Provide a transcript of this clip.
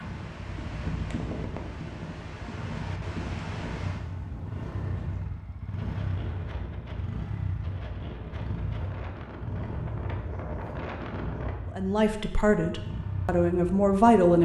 And life departed, shadowing of more vital and